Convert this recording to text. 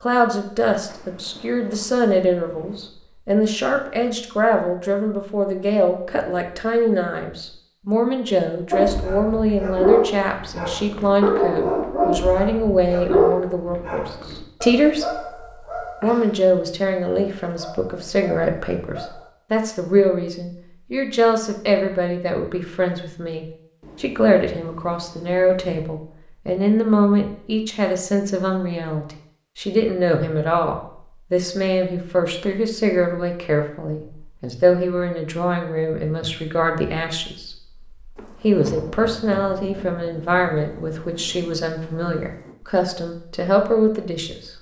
Clouds of dust obscured the sun at intervals, and the sharp-edged gravel driven before the gale cut like tiny knives. Mormon Joe, dressed warmly in leather chaps and sheep-lined coat, was riding away on one of the work horses. "Teeters?" Mormon Joe was tearing a leaf from his book of cigarette papers. "That's the real reason. You're jealous of everybody that would be friends with me." She glared at him across the narrow table, and in the moment each had a sense of unreality. She didn't know him at all, this man who first threw his cigarette away carefully, as though he were in a drawing room and must regard the ashes. He was a personality from an environment with which she was unfamiliar, accustomed to help her with the dishes.